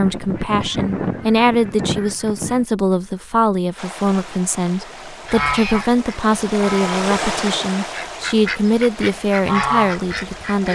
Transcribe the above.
compassion, and added that she was so sensible of the folly of her former consent, that to prevent the possibility of a repetition, she had committed the affair entirely to the conduct